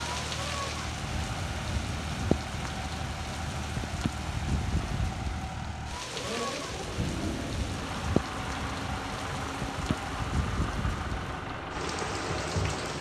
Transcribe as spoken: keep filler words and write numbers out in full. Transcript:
(no speech)